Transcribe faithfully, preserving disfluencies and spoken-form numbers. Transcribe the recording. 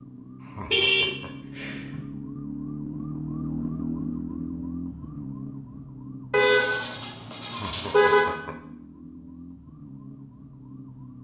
(no speech)